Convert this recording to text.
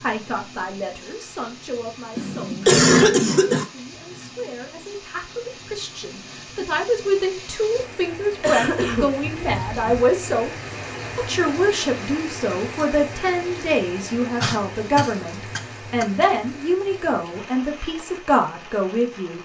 I got thy letter, Sancho of my soul, and promise thee and swear as a Catholic Christian that I was within 2 fingers' breadth of going mad, I was so. Let your worship do so for the 10 days you have held the government, and then you may go, and the peace of God go with you.